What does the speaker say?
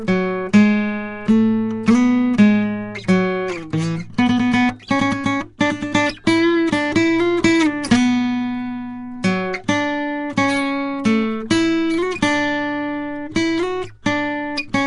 (no speech)